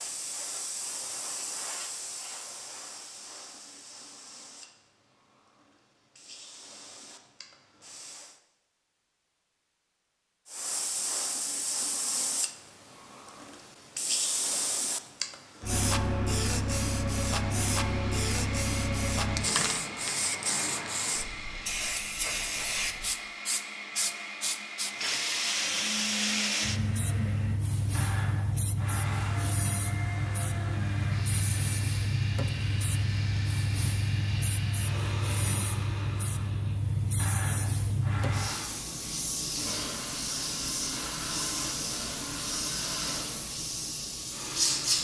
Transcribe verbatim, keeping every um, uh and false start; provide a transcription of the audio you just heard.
(no speech)